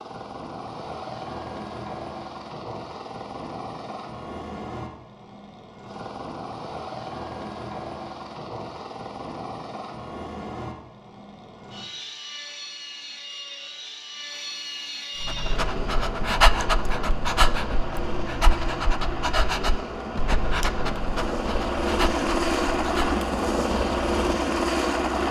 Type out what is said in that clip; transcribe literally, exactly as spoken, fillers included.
(no speech)